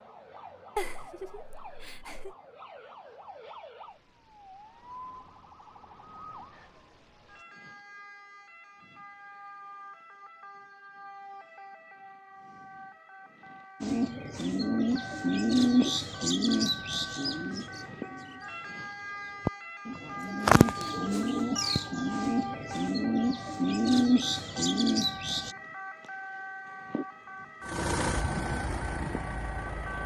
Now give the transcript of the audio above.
(no speech)